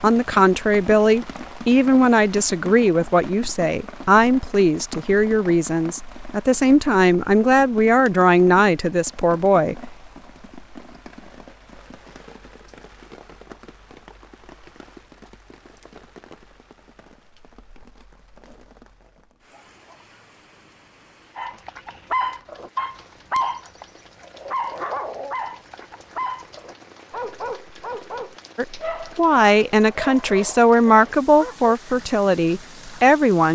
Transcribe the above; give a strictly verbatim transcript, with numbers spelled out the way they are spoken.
On the contrary, Billy, even when I disagree with what you say, I'm pleased to hear your reasons. At the same time, I'm glad we are drawing nigh to this poor boy. Why, in a country so remarkable for fertility, everyone